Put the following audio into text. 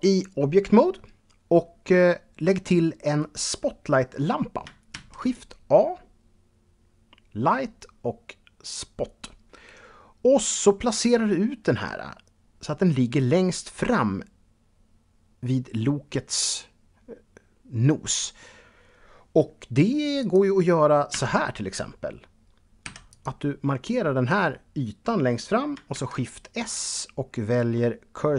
i Object Mode och lägg till en spotlight-lampa. Shift A, Light och Spot. Och så placerar du ut den här så att den ligger längst fram vid lokets nos. Och det går ju att göra så här till exempel. Att du markerar den här ytan längst fram och så Shift S och väljer Cursor